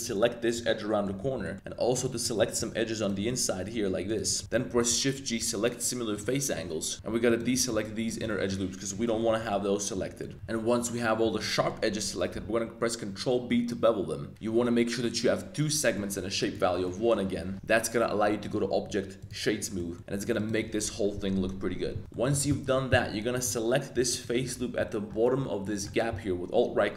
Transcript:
select this edge around the corner, and also to select some edges on the inside here like this. Then press Shift G, select similar face angles, and we gotta deselect these inner edge loops because we don't want to have those selected. And once we have all the sharp edges selected, we're gonna press Ctrl B to bevel them. You want to make sure that you have 2 segments and a shape value of 1 again. That's gonna allow you to go to Object, Shade Smooth, and it's gonna make this whole thing look pretty good. Once you've done that, you're gonna select this face loop at the bottom of this gap here with Alt right